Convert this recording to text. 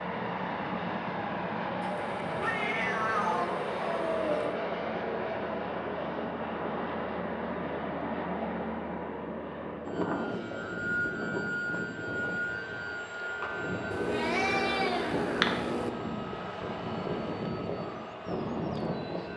(no speech)